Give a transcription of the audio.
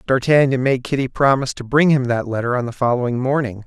D'Artagnan made Kitty promise to bring him that letter on the following morning.